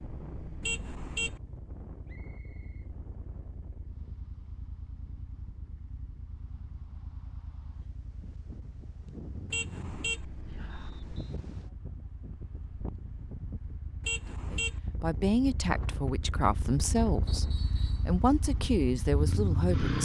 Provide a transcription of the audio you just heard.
By being attacked for witchcraft themselves, and once accused there was little hope of